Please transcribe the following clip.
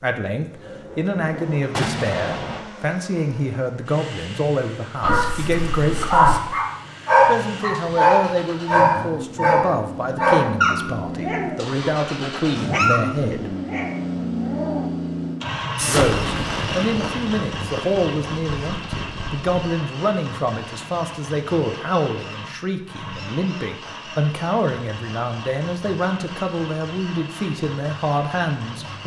At length, in an agony of despair, fancying he heard the goblins all over the house, he gave a great cry. Presently, however, they were reinforced from above by the king and his party, the redoubtable queen at their head. Rose, and in a few minutes the hall was nearly empty, the goblins running from it as fast as they could, howling and shrieking and limping, and cowering every now and then as they ran to cuddle their wounded feet in their hard hands.